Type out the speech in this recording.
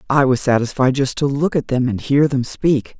I was satisfied just to look at them and hear them speak.